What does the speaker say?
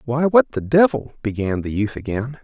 "Why, what the devil—" began the youth again.